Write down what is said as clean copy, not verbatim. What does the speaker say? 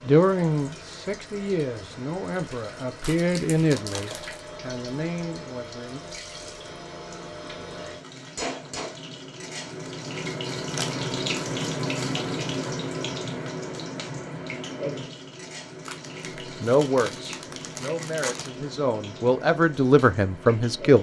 During 60 years, no emperor appeared in Italy, and the name was no works, no merit of his own will ever deliver him from his guilt.